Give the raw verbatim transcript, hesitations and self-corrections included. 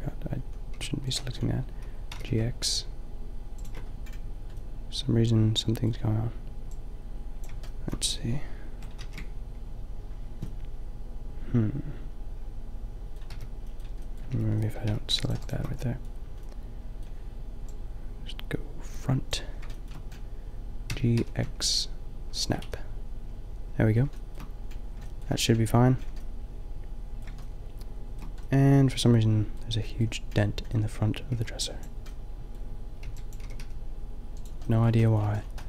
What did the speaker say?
God, I shouldn't be selecting that. G X. For some reason, something's going on. Let's see. Hmm. Maybe if I don't select that right there. Just go front. G X snap. There we go. That should be fine. And for some reason, there's a huge dent in the front of the dresser. No idea why.